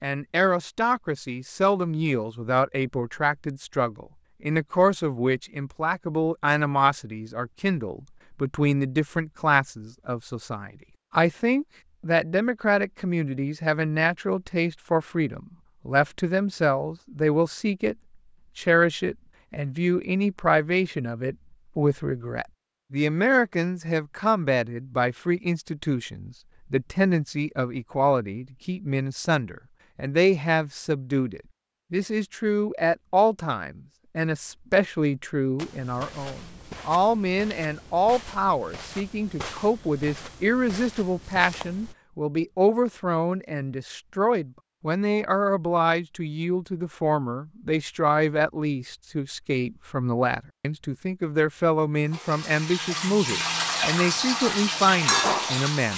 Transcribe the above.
An aristocracy seldom yields without a protracted struggle, in the course of which implacable animosities are kindled between the different classes of society. I think that democratic communities have a natural taste for freedom. Left to themselves, they will seek it, cherish it, and view any privation of it with regret. The Americans have combated by free institutions the tendency of equality to keep men asunder, and they have subdued it. This is true at all times, and especially true in our own. All men and all powers seeking to cope with this irresistible passion will be overthrown and destroyed. When they are obliged to yield to the former, they strive at least to escape from the latter, to think of their fellow men from ambitious motives, and they frequently find it in a manner